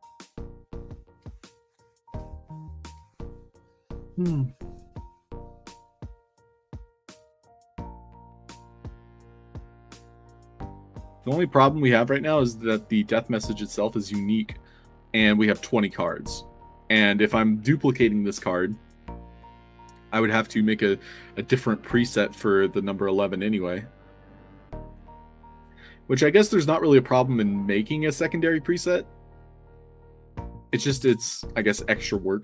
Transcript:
The only problem we have right now is that the death message itself is unique, and we have 20 cards. And if I'm duplicating this card, I would have to make a different preset for the number 11 anyway. Which I guess there's not really a problem in making a secondary preset. It's just, I guess, extra work.